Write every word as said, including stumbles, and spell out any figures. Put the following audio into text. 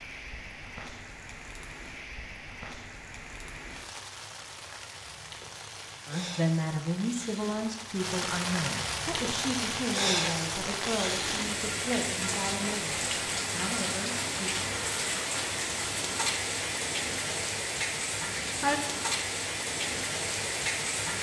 Then that of any civilized people I know. What was she to do anyway of a girl that seemed to slip without a notice? However, I...